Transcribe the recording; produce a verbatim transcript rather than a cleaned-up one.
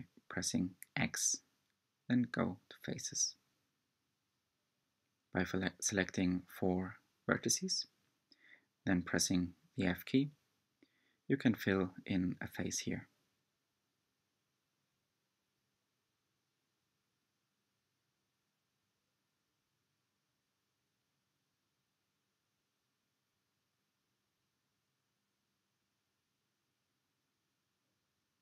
pressing X, then go to faces. By selecting four vertices, then pressing the F key, you can fill in a face here.